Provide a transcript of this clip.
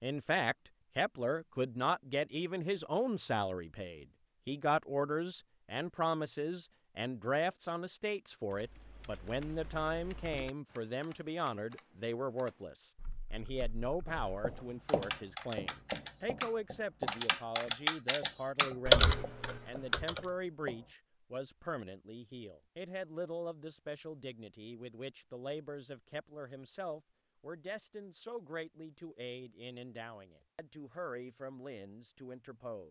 In fact, Kepler could not get even his own salary paid. He got orders and promises and drafts on estates for it, but when the time came for them to be honored, they were worthless, and he had no power to enforce his claim. Tycho accepted the apology thus heartily rendered, and the temporary breach was permanently healed. It had little of the special dignity with which the labors of Kepler himself were destined so greatly to aid in endowing it. He had to hurry from Linz to interpose.